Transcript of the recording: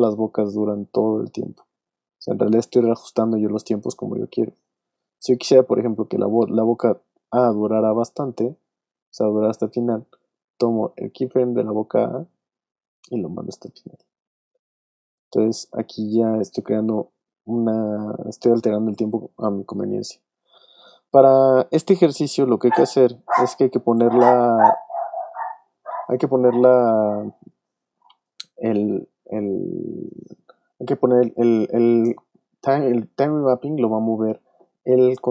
las bocas duran todo el tiempo. O sea, en realidad estoy reajustando yo los tiempos como yo quiero. Si yo quisiera, por ejemplo, que la boca A durara bastante, o sea, durara hasta el final, tomo el keyframe de la boca A y lo mando hasta el final. Entonces aquí ya estoy estoy alterando el tiempo a mi conveniencia. Para este ejercicio lo que hay que hacer es que hay que poner el time mapping, lo va a mover el